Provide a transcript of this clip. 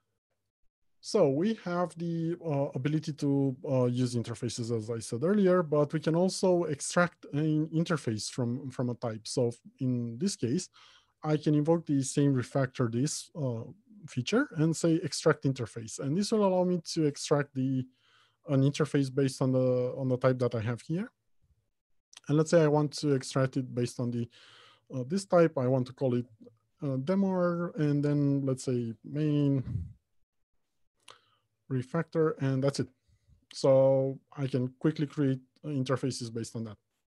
So we have the ability to use interfaces, as I said earlier, but we can also extract an interface from a type. So in this case, I can invoke the same refactor this feature and say extract interface. And this will allow me to extract an interface based on the type that I have here. And let's say I want to extract it based on this type. I want to call it demo, and then let's say main refactor, and that's it. So I can quickly create interfaces based on that.